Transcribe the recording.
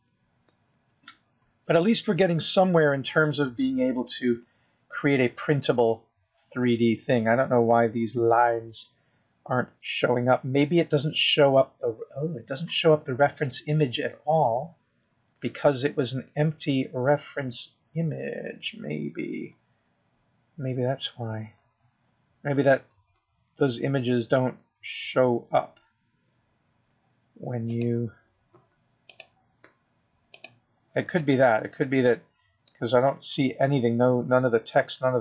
But at least we're getting somewhere in terms of being able to create a printable 3D thing. I don't know why these lines aren't showing up. Maybe it doesn't show up the reference image at all because it was an empty reference image. Maybe that's why. Maybe those images don't show up when you... It could be that. It could be that because I don't see anything, none of the text, none of